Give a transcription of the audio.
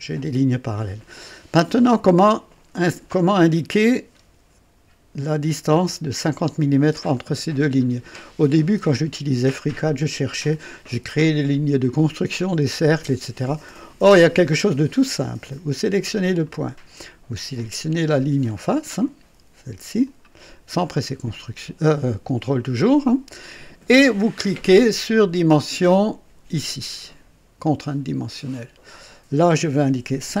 J'ai des lignes parallèles. Maintenant, comment indiquer la distance de 50 mm entre ces deux lignes? Au début, quand j'utilisais FreeCAD, je créais des lignes de construction, des cercles, etc. Or, il y a quelque chose de tout simple. Vous sélectionnez le point. Vous sélectionnez la ligne en face, hein, celle-ci, sans presser CTRL toujours, hein, et vous cliquez sur dimension ici, contrainte dimensionnelle. Là, je vais indiquer 50